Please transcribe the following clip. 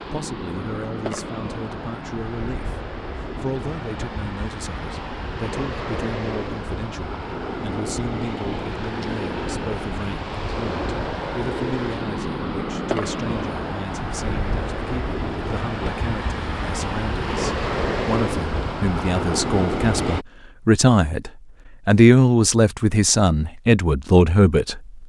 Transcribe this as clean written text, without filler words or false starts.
Possibly her elders found her departure a relief, for although they took no notice of it, their talk became more confidential, and was soon mingled with many names both of rank and talent, with a familiarity which to a stranger might have seemed out of keeping with the humbler character of their surroundings. One of them, whom the others called Caspar, retired, and the Earl was left with his son, Edward Lord Herbert,